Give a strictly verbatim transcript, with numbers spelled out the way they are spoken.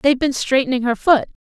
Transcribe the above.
They've been straightening her foot.